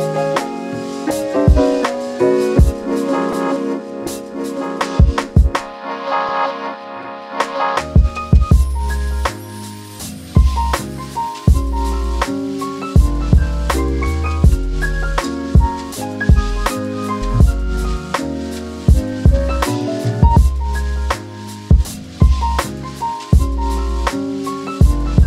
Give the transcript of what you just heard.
(no speech)